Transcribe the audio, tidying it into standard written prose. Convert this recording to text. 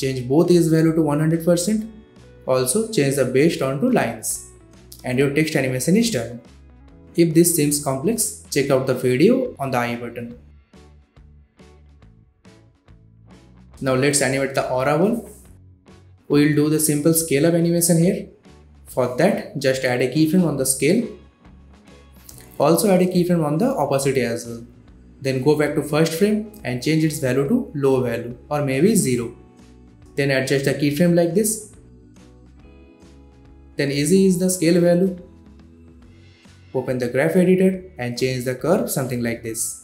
change both is value to 100%. Also change the based on to lines. And your text animation is done. If this seems complex, check out the video on the I button. Now let's animate the aura wall. We will do the simple scale up animation here. For that, just add a keyframe on the scale. Also add a keyframe on the opacity as well. Then go back to first frame and change its value to low value or maybe 0. Then adjust the keyframe like this. Then easy is the scale value. Open the graph editor and change the curve something like this.